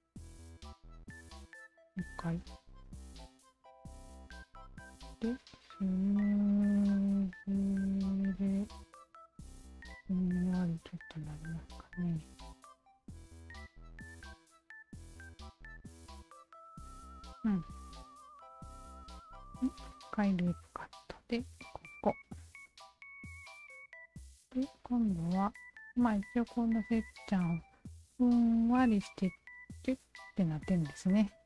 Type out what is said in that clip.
1回で数字でふんわりちょっとなりますかね。1回ループカットでここで、今度は一応こんなせっちゃんをふんわりしてキュッてなってるんですね。